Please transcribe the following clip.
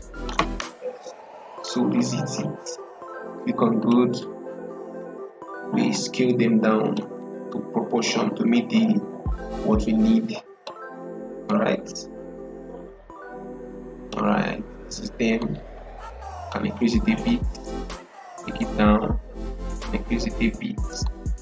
So visit it, click on good. We scale them down to proportion to meet what we need. Alright, system, can increase it a bit, take it down, increase it a bit.